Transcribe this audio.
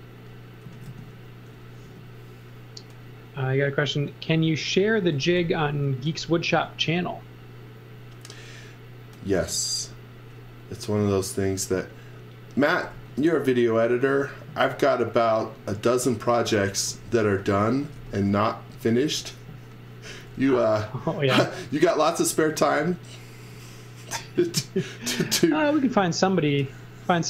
I got a question. Can you share the jig on Geeks Woodshop channel? Yes. It's one of those things that... Matt, you're a video editor. I've got about a dozen projects that are done and not finished. You you got lots of spare time? We can find somebody